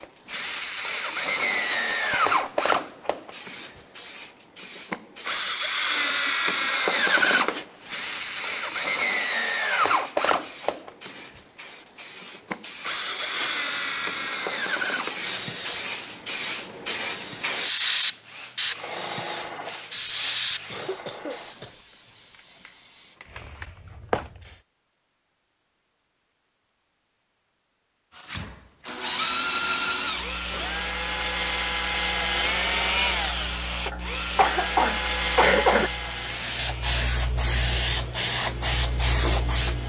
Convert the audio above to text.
(no speech)